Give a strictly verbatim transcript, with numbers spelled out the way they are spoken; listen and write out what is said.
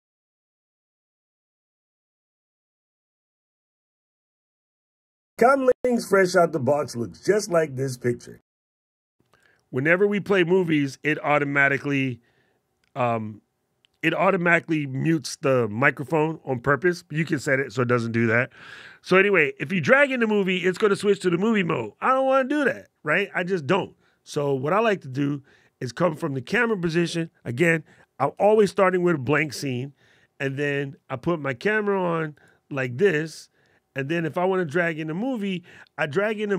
Comlinks fresh out the box looks just like this picture. Whenever we play movies, it automatically, um, it automatically mutes the microphone on purpose. You can set it so it doesn't do that. So anyway, if you drag in the movie, it's going to switch to the movie mode. I don't want to do that, right? I just don't. So what I like to do is come from the camera position. Again, I'm always starting with a blank scene. And then I put my camera on like this. And then if I want to drag in the movie, I drag in the